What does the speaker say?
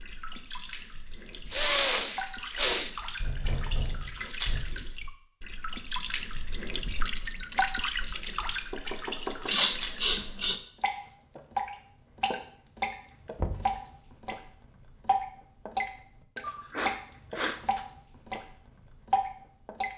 (no speech)